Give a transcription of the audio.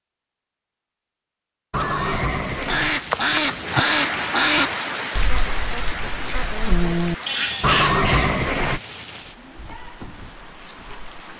(no speech)